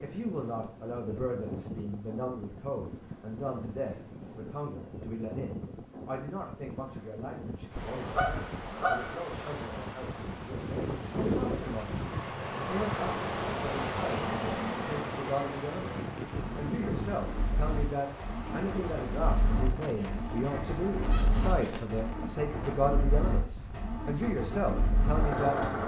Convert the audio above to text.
If you will not allow the bird that has been benumbed with cold and done to death with hunger to be let in, I do not think much of your language. And you yourself tell me that anything that is asked is obeyed we ought to do, aside for the sake of the God of the elements. And you yourself tell me that